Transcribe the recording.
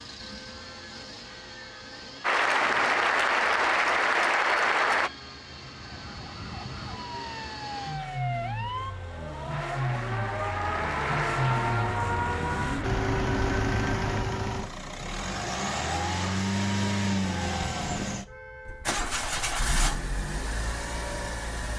(no speech)